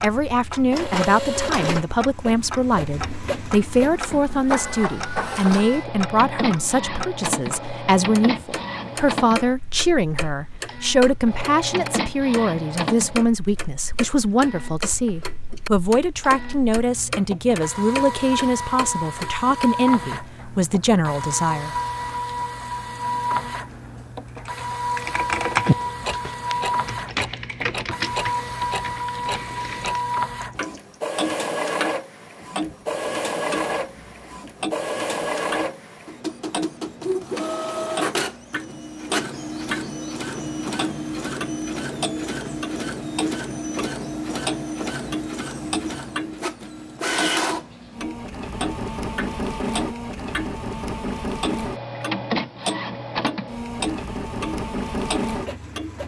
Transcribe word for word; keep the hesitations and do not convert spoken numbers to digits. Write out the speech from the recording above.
Every afternoon, at about the time when the public lamps were lighted, they fared forth on this duty, and made and brought home such purchases as were needful. Her father, cheering her, showed a compassionate superiority to this woman's weakness, which was wonderful to see. To avoid attracting notice and to give as little occasion as possible for talk and envy was the general desire.